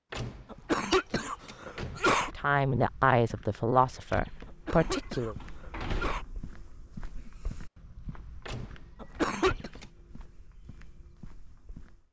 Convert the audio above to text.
Time in the eyes of the philosopher, particularly